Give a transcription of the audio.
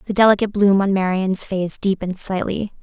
The delicate bloom on Marian's face deepened slightly.